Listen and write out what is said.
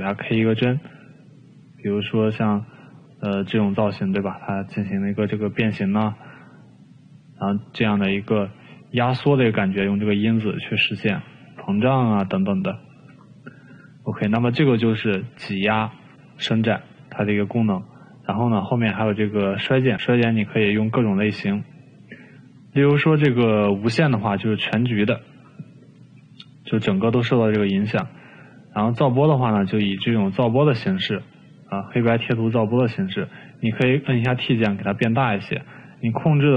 给它 K 一个帧，比如说像这种造型，对吧？它进行了一个这个变形呢，然后这样的一个压缩的一个感觉，用这个因子去实现膨胀啊等等的。OK， 那么这个就是挤压伸展它的一个功能。然后呢，后面还有这个衰减，衰减你可以用各种类型，例如说这个无限的话就是全局的，就整个都受到这个影响。然后噪波的话呢，就以这种噪波的形式黑白贴图噪波的形式，你可以摁一下 T 键给它变大一些，你控制的